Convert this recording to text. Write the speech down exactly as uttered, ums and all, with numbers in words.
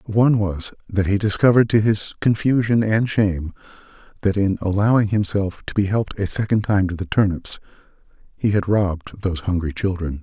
One was that he discovered to his confusion and shame that in allowing himself to be helped a second time to the turnips, he had robbed those hungry children.